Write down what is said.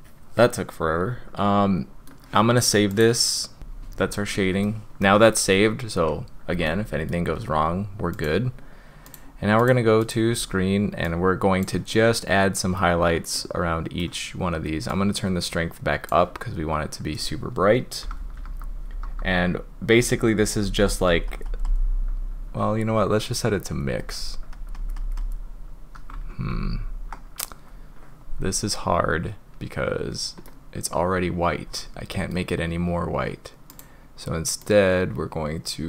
That took forever. I'm gonna save this. That's our shading. Now that's saved, so again, if anything goes wrong, we're good. And now we're gonna go to screen and we're going to just add some highlights around each one of these. I'm gonna turn the strength back up because we want it to be super bright. And basically this is just like, well, you know what, let's just set it to mix. This is hard because it's already white. I can't make it any more white. So instead we're going to